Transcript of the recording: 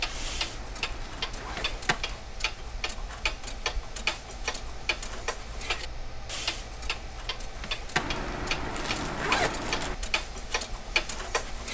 (no speech)